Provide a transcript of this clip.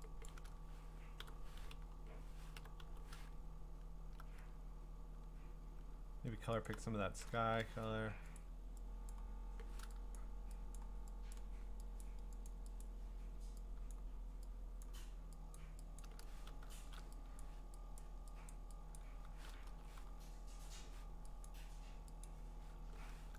Maybe color pick some of that sky color.